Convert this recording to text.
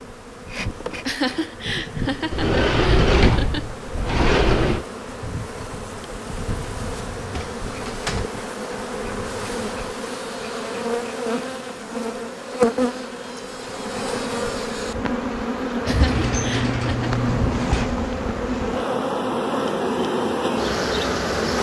(no speech)